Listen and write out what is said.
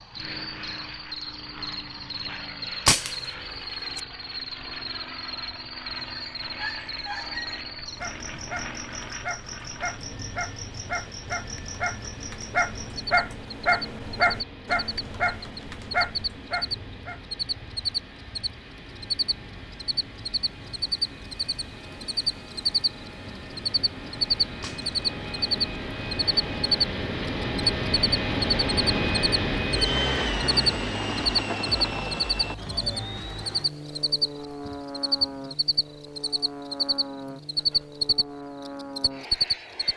(no speech)